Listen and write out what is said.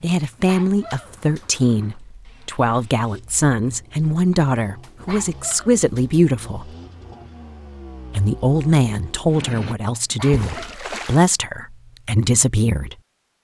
They had a family of 13, 12 gallant sons and 1 daughter who was exquisitely beautiful. And the old man told her what else to do, blessed her, and disappeared.